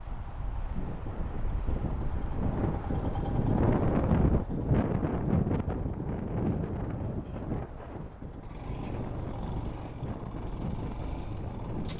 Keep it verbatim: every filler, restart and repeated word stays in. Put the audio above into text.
(no speech)